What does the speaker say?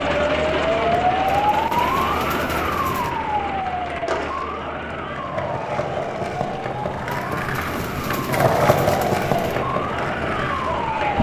(no speech)